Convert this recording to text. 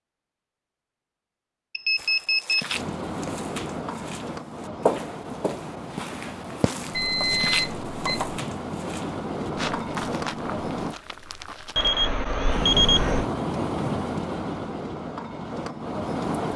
(no speech)